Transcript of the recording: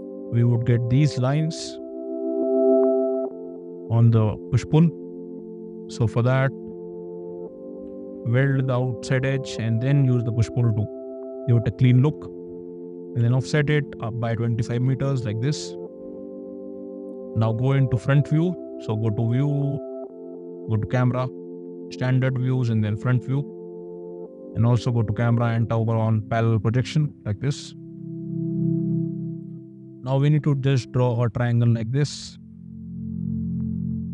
we would get these lines on the push-pull. So for that, weld the outside edge and then use the push-pull to give it a clean look. And then offset it up by 25 meters like this. Now go into front view. So go to view, go to camera, standard views, and then front view. And also go to camera and toggle on parallel projection like this. Now we need to just draw a triangle like this.